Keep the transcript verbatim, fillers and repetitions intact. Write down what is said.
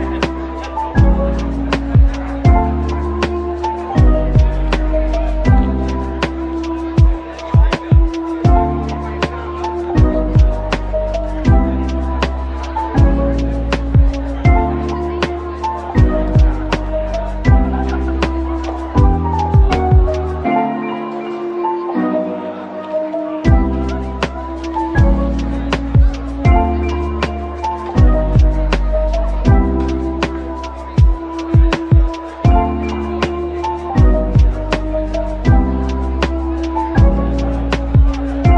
(no speech)